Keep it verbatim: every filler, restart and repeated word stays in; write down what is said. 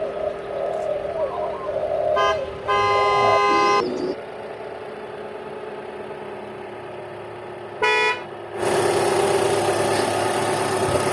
(no speech)